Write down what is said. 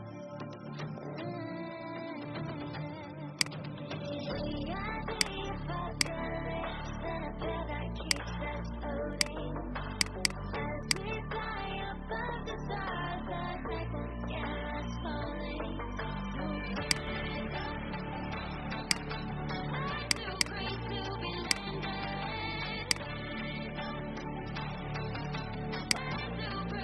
(no speech)